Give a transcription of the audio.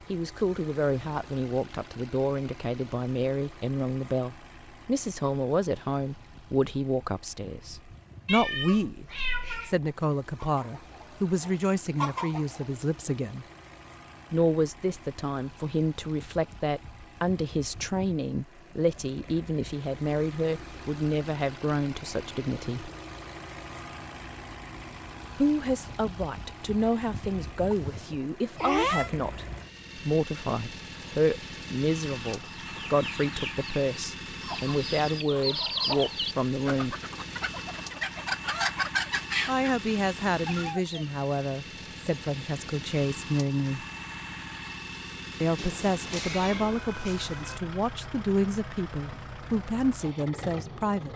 He was cool to the very heart when he walked up to the door indicated by Mary and rang the bell. Mrs. Homer was at home. Would he walk upstairs? "Not we," said Nicola Capara, who was rejoicing in the free use of his lips again. Nor was this the time for him to reflect that, under his training, Letty, even if he had married her, would never have grown to such dignity. "Who has a right to know how things go with you if I have not?" Mortified, hurt, miserable, Godfrey took the purse and without a word walked from the room. "I hope he has had a new vision, however," said Francesco Cei sneeringly. They are possessed with a diabolical patience to watch the doings of people who fancy themselves private.